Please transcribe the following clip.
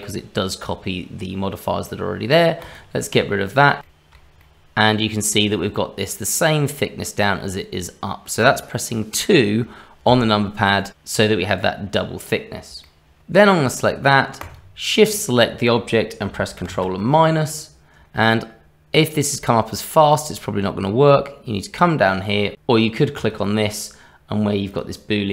because it does copy the modifiers that are already there. Let's get rid of that. And you can see that we've got this the same thickness down as it is up. So that's pressing 2 on the number pad so that we have that double thickness. Then I'm going to select that, shift select the object and press Ctrl and minus. And if this has come up as fast, it's probably not going to work. You need to come down here, or you could click on this, and where you've got this Boolean